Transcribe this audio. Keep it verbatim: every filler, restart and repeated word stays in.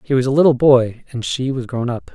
He was a little boy, and she was grown up.